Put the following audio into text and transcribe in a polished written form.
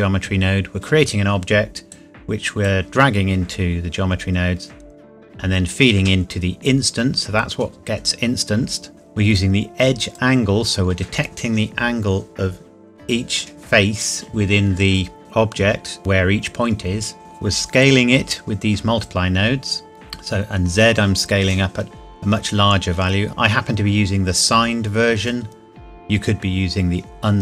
geometry node, we're creating an object which we're dragging into the geometry nodes and then feeding into the instance. So that's what gets instanced. We're using the edge angle, so we're detecting the angle of each face within the object where each point is. We're scaling it with these multiply nodes. So, and Z I'm scaling up at a much larger value. I happen to be using the signed version. You could be using the unsigned